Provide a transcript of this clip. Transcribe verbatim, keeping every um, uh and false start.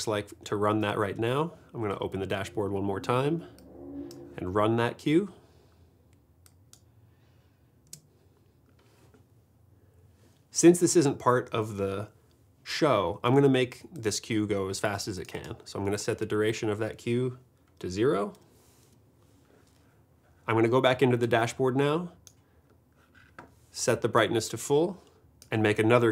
like to run that right now. I'm going to open the dashboard one more time and run that queue. Since this isn't part of the show, I'm going to make this queue go as fast as it can. So I'm going to set the duration of that queue to zero. I'm going to go back into the dashboard now, set the brightness to full, and make another